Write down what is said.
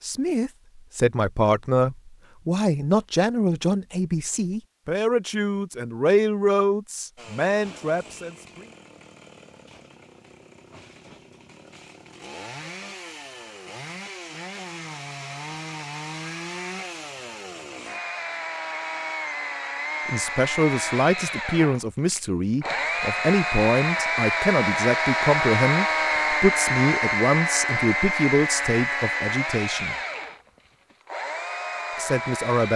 "Smith," said my partner. "Why not General John ABC? Parachutes and railroads, man traps and springs." Especially the slightest appearance of mystery, of any point I cannot exactly comprehend, puts me at once into a pitiable state of agitation," said Miss Arabella.